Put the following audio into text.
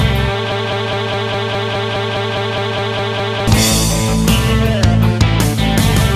(no speech)